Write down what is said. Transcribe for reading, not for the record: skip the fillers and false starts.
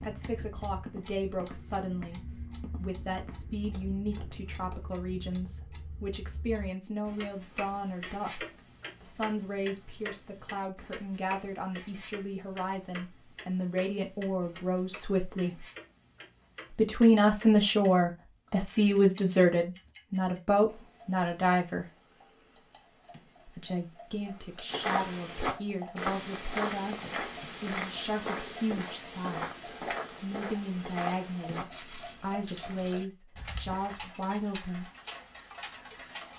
At 6 o'clock, the day broke suddenly, with that speed unique to tropical regions, which experience no real dawn or dusk. The sun's rays pierced the cloud curtain gathered on the easterly horizon, and the radiant orb rose swiftly. Between us and the shore, the sea was deserted. Not a boat, not a diver. A gigantic shadow appeared above the port island. It was a shark of huge size, moving in diagonally, eyes ablaze, jaws wide open.